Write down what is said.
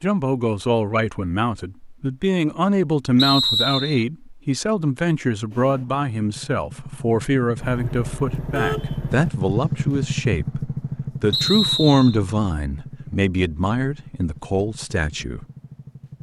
Jumbo goes all right when mounted, but being unable to mount without aid, he seldom ventures abroad by himself for fear of having to foot it back. That voluptuous shape, the true form divine, may be admired in the cold statue.